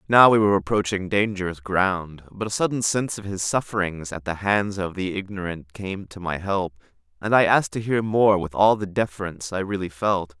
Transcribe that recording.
Now we were approaching dangerous ground, but a sudden sense of his sufferings at the hands of the ignorant came to my help, and I asked to hear more with all the deference I really felt.